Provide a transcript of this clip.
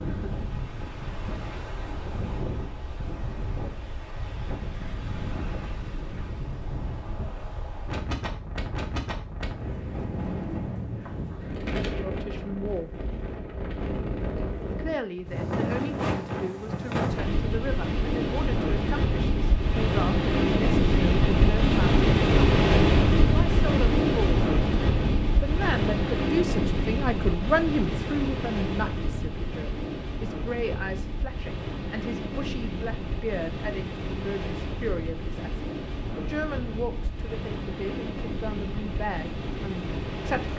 Partition wall. Clearly, then, the only thing to do was to return to the river, and in order to accomplish this, a raft was necessary with no time to stop. Why so long? The man that could do such a thing, I could run him through with a knife, said the girl, his grey eyes flashing, and his bushy black beard adding to the murderous fury of his aspect. The German walked to the head of the bed and took down a blue bag that hung there. "Tut!